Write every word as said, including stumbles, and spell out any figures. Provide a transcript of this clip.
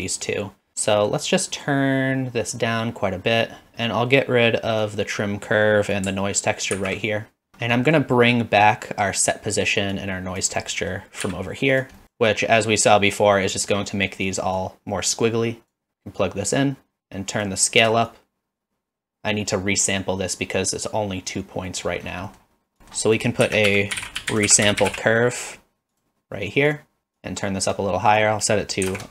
these two. So let's just turn this down quite a bit, and I'll get rid of the trim curve and the noise texture right here. And I'm going to bring back our set position and our noise texture from over here, which, as we saw before, is just going to make these all more squiggly. And plug this in and turn the scale up. I need to resample this because it's only two points right now. So we can put a resample curve right here and turn this up a little higher. I'll set it to